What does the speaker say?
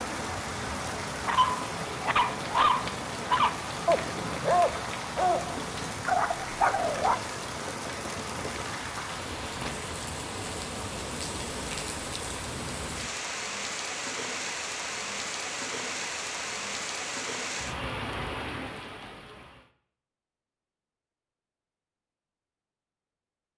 (no speech)